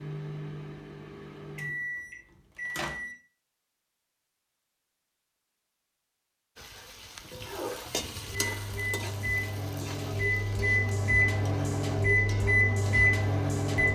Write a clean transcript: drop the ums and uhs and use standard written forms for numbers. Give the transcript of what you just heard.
(no speech)